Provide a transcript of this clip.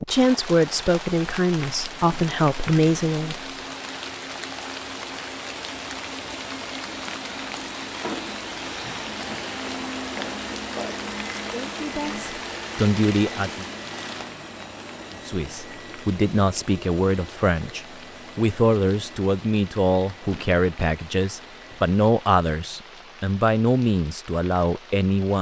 Chance words spoken in kindness often help amazingly. Don Giudy at Swiss, who did not speak a word of French, with orders to admit all who carried packages, but no others, and by no means to allow anyone